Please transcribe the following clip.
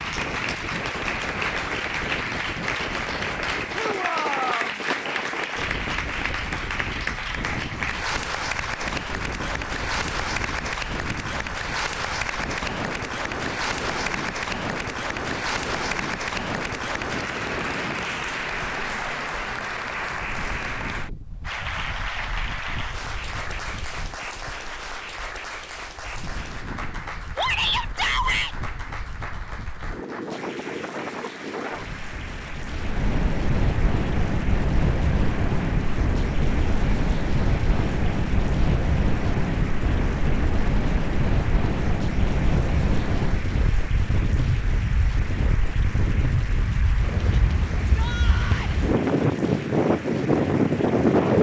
(no speech)